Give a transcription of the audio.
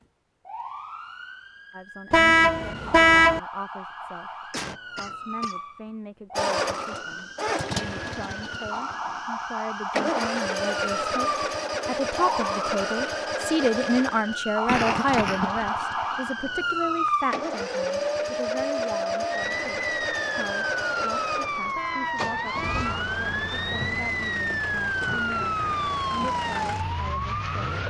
On anything offers itself, whilst men would fain make a grave to keep them. "Are you trying for?" inquired the gentleman in the white waistcoat. At the top of the table, seated in an armchair rather higher than the rest, was a particularly fat gentleman, with a very long white face, held, locked the cap, who should walk up to the man who had performed that evening at last in Europe, and which was Oliver Twist.